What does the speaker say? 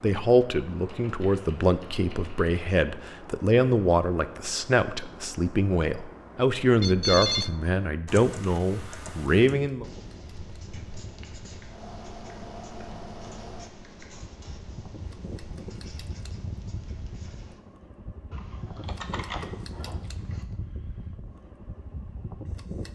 They halted, looking towards the blunt cape of Bray Head that lay on the water like the snout of a sleeping whale. Out here in the dark with a man I don't know, raving and mumbling.